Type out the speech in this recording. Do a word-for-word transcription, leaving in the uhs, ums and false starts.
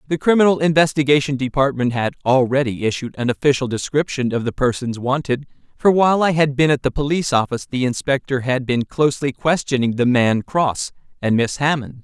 The Criminal Investigation Department had already issued an official description of the persons wanted, for while I had been at the police office, the inspector had been closely questioning the man Cross and Miss Hammond.